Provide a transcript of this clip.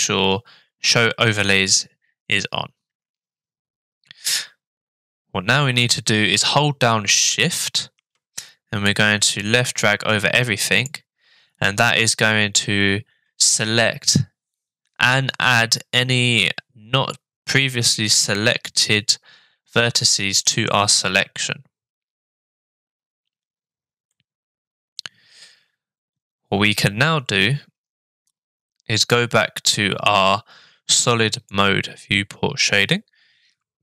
sure show overlays is on. What now we need to do is hold down Shift, and we're going to left drag over everything, and that is going to select and add any not previously selected vertices to our selection. What we can now do is go back to our solid mode viewport shading,